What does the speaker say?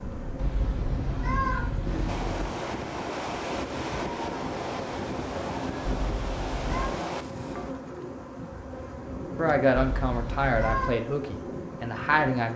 Before I got uncommon tired, I played hooky, and the hiding I